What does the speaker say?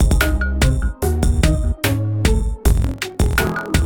(no speech)